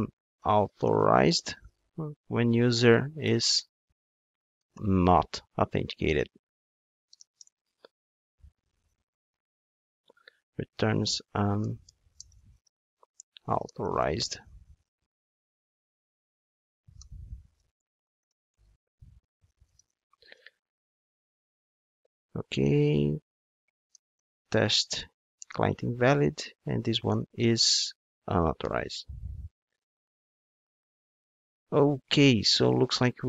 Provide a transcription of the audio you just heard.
authorized when user is not authenticated. Returns authorized. Okay, test client invalid, and this one is unauthorized. Okay, so looks like